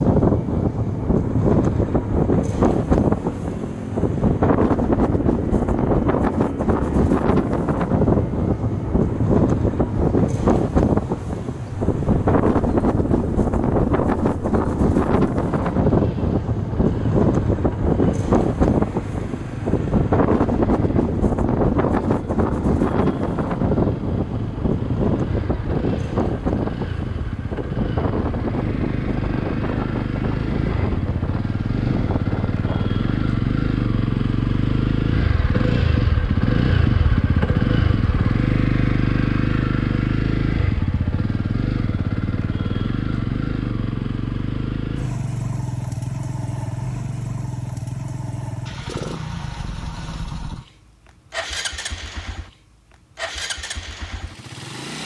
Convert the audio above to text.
(no speech)